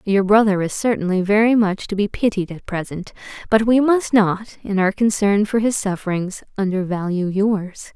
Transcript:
Your brother is certainly very much to be pitied at present, but we must not, in our concern for his sufferings, undervalue yours.